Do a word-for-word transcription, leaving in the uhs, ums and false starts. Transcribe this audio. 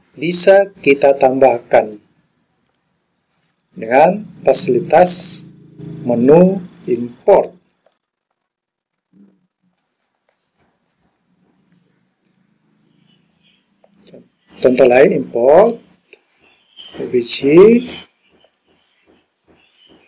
bisa kita tambahkan dengan fasilitas menu import. Contoh lain, import O B J